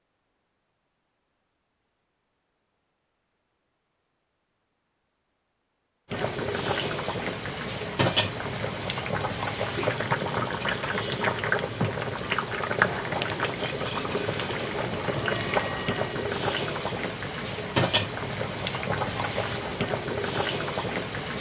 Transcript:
(no speech)